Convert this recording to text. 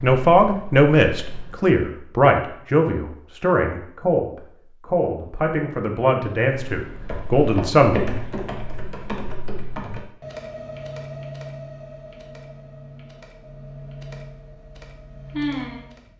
No fog, no mist, clear, bright, jovial, stirring, cold, cold, piping for the blood to dance to, golden sunbeam.